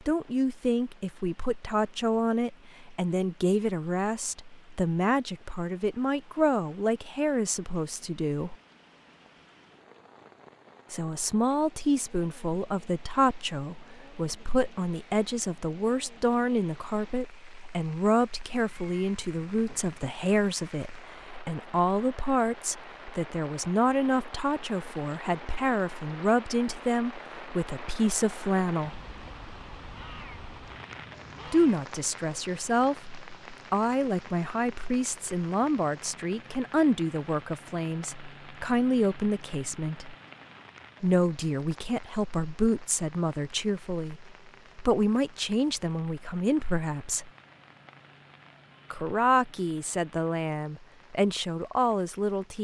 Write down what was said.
Don't you think if we put tacho on it and then gave it a rest, the magic part of it might grow like hair is supposed to do? So a small teaspoonful of the tacho was put on the edges of the worst darn in the carpet and rubbed carefully into the roots of the hairs of it, and all the parts that there was not enough tacho for had paraffin rubbed into them with a piece of flannel. Do not distress yourself. I, like my high priests in Lombard Street, can undo the work of flames. Kindly open the casement. No, dear, we can't help our boots, said Mother cheerfully. But we might change them when we come in, perhaps. Karaki, said the lamb, and showed all his little teeth.